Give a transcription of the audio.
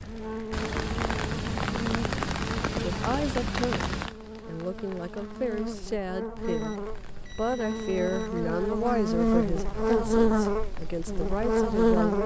with eyes upturned, and looking like a very sad pig. But I fear none the wiser for his offences against the rights of his young